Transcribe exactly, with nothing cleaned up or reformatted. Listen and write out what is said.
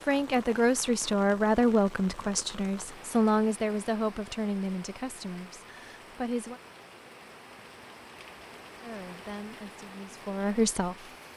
Frank at the grocery store rather welcomed questioners, so long as there was the hope of turning them into customers. But his wife heard them as did Miss Flora herself.